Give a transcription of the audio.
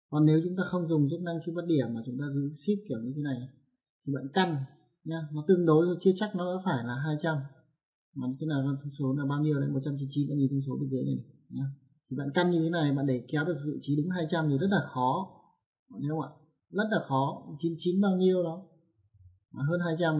Còn nếu chúng ta không dùng chức năng truy bắt điểm mà chúng ta giữ shift kiểu như thế này thì bạn căn nhá, nó tương đối chưa chắc nó đã phải là 200 mà nó sẽ là thông số là bao nhiêu đấy, 199. Bạn nhìn thông số bên dưới này nhá. Thì bạn căn như thế này, bạn để kéo được vị trí đúng 200 thì rất là khó, thấy không ạ? Rất là khó. 99 bao nhiêu đó mà hơn 200